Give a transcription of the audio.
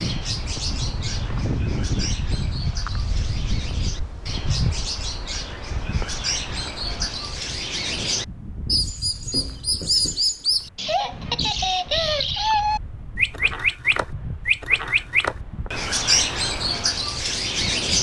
(no speech)